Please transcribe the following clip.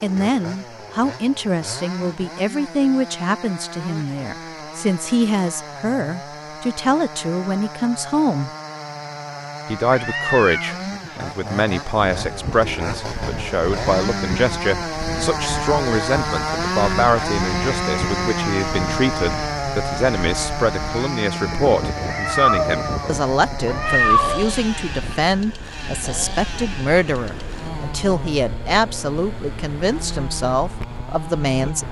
And then, how interesting will be everything which happens to him there, since he has her to tell it to when he comes home. He died with courage, and with many pious expressions, but showed, by look and gesture, such strong resentment at the barbarity and injustice with which he had been treated, that his enemies spread a calumnious report concerning him. He was elected for refusing to defend a suspected murderer, until he had absolutely convinced himself of the man's